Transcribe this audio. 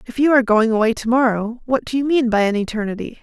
If you are going away tomorrow, what do you mean by an eternity?